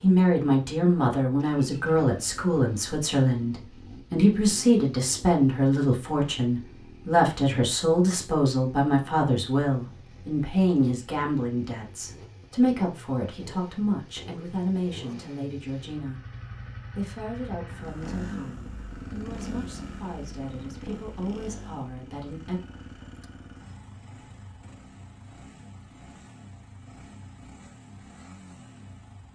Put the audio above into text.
He married my dear mother when I was a girl at school in Switzerland, and he proceeded to spend her little fortune, left at her sole disposal by my father's will, in paying his gambling debts. To make up for it, he talked much and with animation to Lady Georgina. They ferreted out Flemington home, and were as much surprised at it as people always are that in